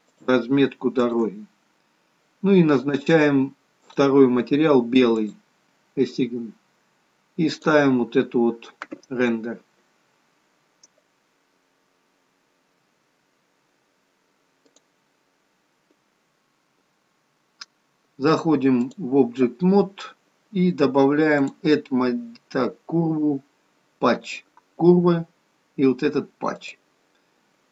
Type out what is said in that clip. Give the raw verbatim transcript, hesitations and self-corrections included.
разметку дороги. Ну и назначаем второй материал белый, Assign. И ставим вот эту вот рендер. Заходим в Object Mode и добавляем add, так, курву, patch, курва и вот этот patch.